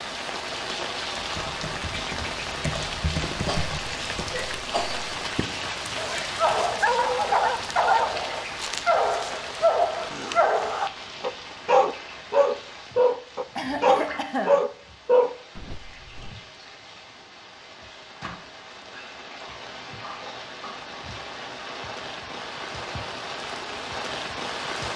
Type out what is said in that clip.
(no speech)